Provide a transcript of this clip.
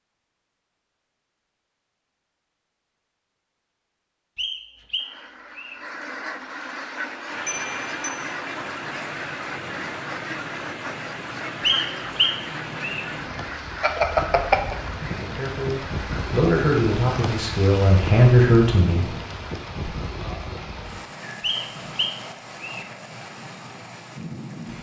Carefully lowered her to the top of the scale and handed her to me.